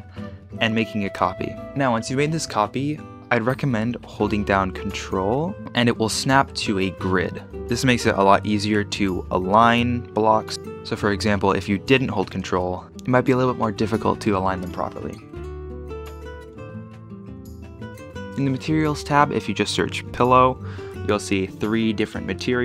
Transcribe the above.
and making a copy. Now, once you made this copy, I'd recommend holding down Control, and it will snap to a grid. This makes it a lot easier to align blocks. So for example, if you didn't hold Control, it might be a little bit more difficult to align them properly. In the Materials tab, if you just search Pillow, you'll see 3 different materials.